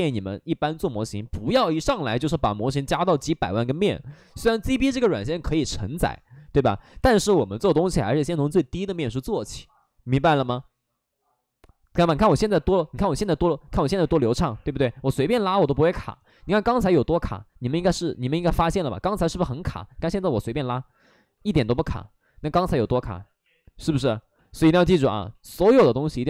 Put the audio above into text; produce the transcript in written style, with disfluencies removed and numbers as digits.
建议你们一般做模型不要一上来就是把模型加到几百万个面。虽然 ZB 这个软件可以承载，对吧？但是我们做东西还是先从最低的面数做起，明白了吗？看吧，看我现在多流畅，对不对？我随便拉我都不会卡。你看刚才有多卡，你们应该发现了吧？刚才是不是很卡？看现在我随便拉，一点都不卡。那刚才有多卡？是不是？所以一定要记住啊，所有的东西一定